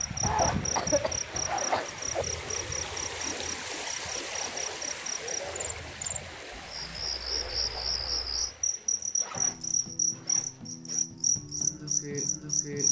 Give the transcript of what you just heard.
Look it.